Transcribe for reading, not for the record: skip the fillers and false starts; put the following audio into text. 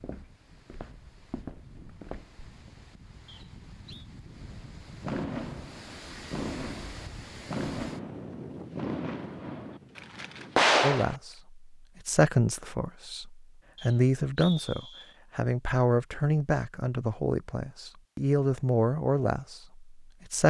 Alas, it seconds the force, and these have done so, having power of turning back unto the holy place. It yieldeth more or less, it